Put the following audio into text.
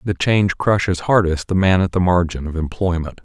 The change crushes hardest the man at the margin of employment.